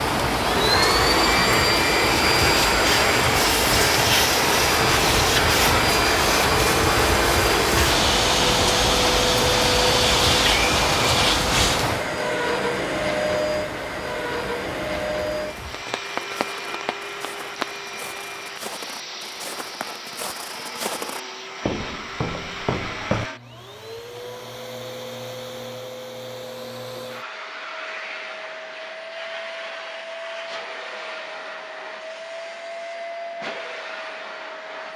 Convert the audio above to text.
(no speech)